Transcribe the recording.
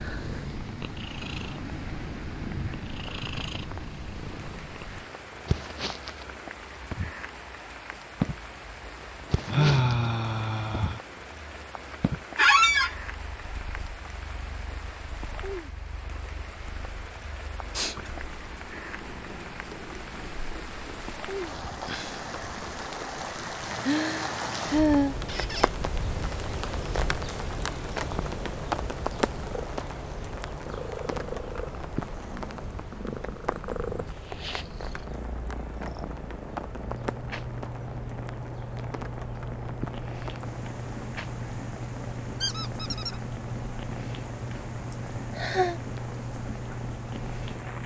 (no speech)